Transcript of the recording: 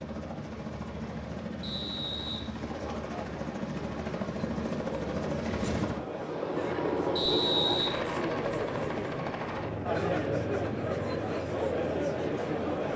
(no speech)